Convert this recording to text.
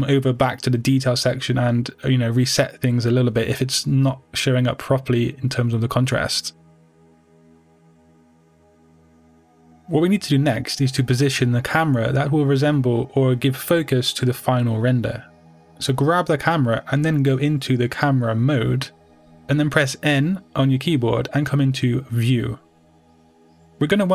over back to the detail section and, you know, reset things a little bit if it's not showing up properly in terms of the contrast. What we need to do next is to position the camera that will resemble or give focus to the final render. So grab the camera and then go into the camera mode, and then press N on your keyboard and come into View. We're going to